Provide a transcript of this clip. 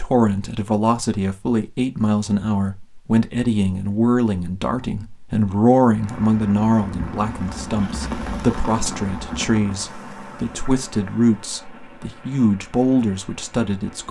torrent at a velocity of fully 8 miles an hour went eddying and whirling and darting and roaring among the gnarled and blackened stumps, the prostrate trees, the twisted roots, the huge boulders which studded its